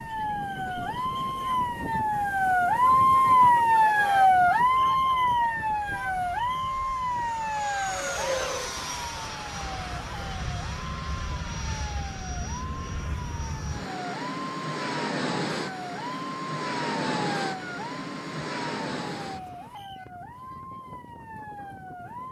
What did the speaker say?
(no speech)